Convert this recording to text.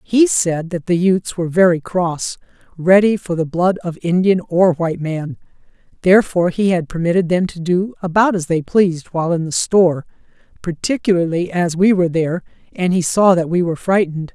He said that the Utes were very cross, ready for the blood of Indian or white man. Therefore he had permitted them to do about as they pleased while in the store, particularly as we were there, and he saw that we were frightened.